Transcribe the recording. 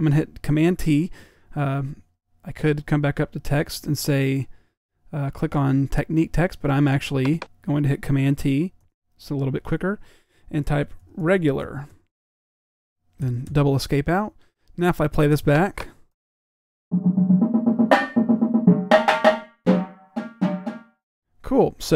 I'm going to hit Command-T. I could come back up to text and say, click on Technique text, but I'm actually going to hit Command-T. It's a little bit quicker. And type regular. Then double escape out. Now if I play this back, cool. So